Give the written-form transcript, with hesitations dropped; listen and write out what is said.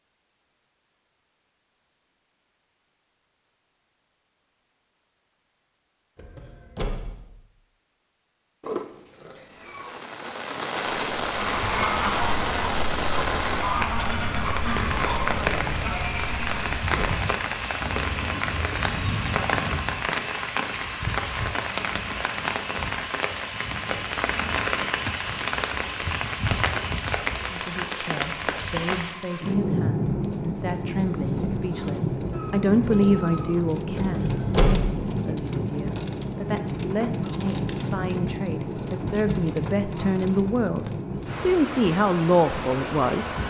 Face in his hands and sat trembling and speechless. I don't believe I do or can, Olivia, but that blessed chain spying trade has served me the best turn in the world. Soon see how lawful it was.